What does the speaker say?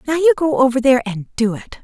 Now you go over there and do it.